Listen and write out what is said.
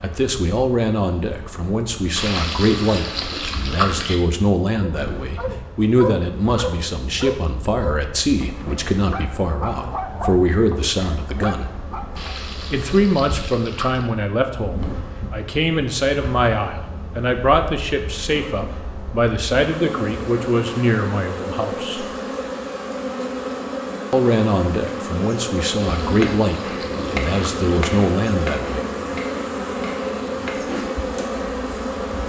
At this we all ran on deck, from whence we saw a great light, and as there was no land that way, we knew that it must be some ship on fire at sea, which could not be far out, for we heard the sound of the gun. In 3 months from the time when I left home, I came in sight of my isle, and I brought the ship safe up by the side of the creek which was near my old house. We all ran on deck, from whence we saw a great light, and as there was no land that way,